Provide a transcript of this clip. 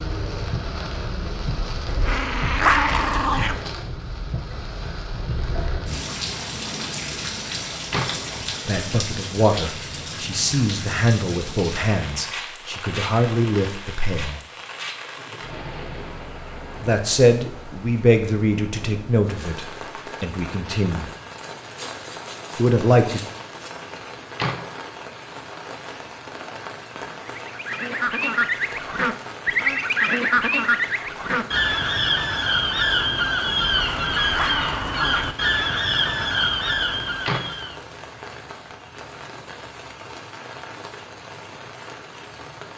That bucket of water. She seized the handle with both hands. She could hardly lift the pail. That said, we beg the reader to take note of it, and we continue. He would have liked it.